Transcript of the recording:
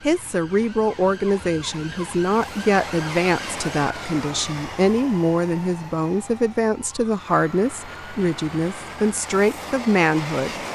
His cerebral organization has not yet advanced to that condition any more than his bones have advanced to the hardness, rigidness, and strength of manhood.